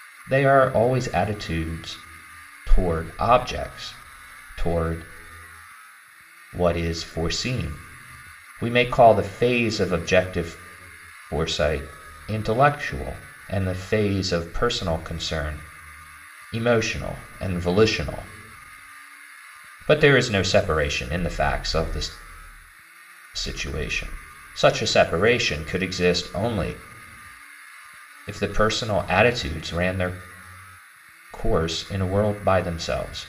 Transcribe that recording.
They are always attitudes toward objects, toward what is foreseen. We may call the phase of objective foresight intellectual, and the phase of personal concern emotional and volitional. But there is no separation in the facts of this situation. Such a separation could exist only if the personal attitudes ran their course in a world by themselves.